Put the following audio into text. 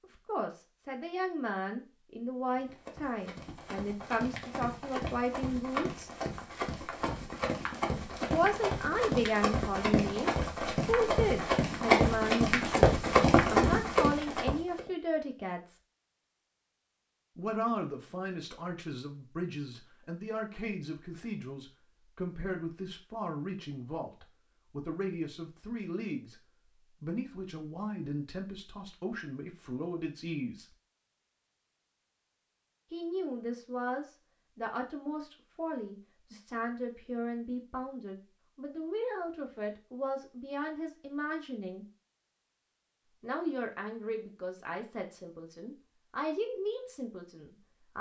Of course, said the young man in the white tie. When it comes to talking of wiping boots, wasn't I began calling names? Who did? Said the man with the shoes. I'm not calling any of you dirty cats. What are the finest arches of bridges and the arcades of cathedrals compared with this far-reaching vault, with a radius of 3 leagues, beneath which a wide and tempest-tossed ocean may flow at its ease? He knew this was the uttermost folly, to stand up here and be pounded, but the way out of it was beyond his imagining. Now you're angry because I said simpleton. I didn't mean simpleton.